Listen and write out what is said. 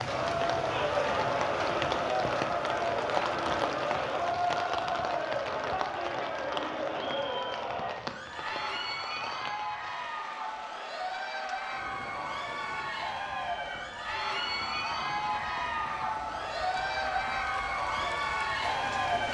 (no speech)